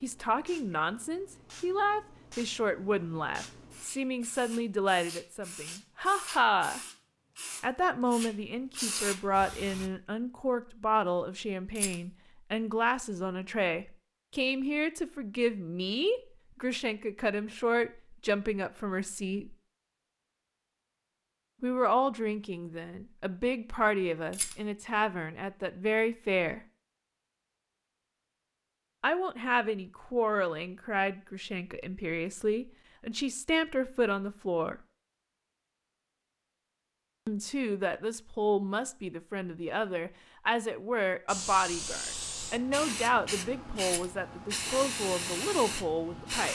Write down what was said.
He's talking nonsense? He laughed, his short wooden laugh, seeming suddenly delighted at something. Ha ha! At that moment the innkeeper brought in an uncorked bottle of champagne and glasses on a tray. Came here to forgive me? Grushenka cut him short, jumping up from her seat. We were all drinking then, a big party of us, in a tavern at that very fair. I won't have any quarreling, cried Grushenka imperiously, and she stamped her foot on the floor. And too, that this Pole must be the friend of the other, as it were, a bodyguard. And no doubt the big Pole was at the disposal of the little Pole with the pipe.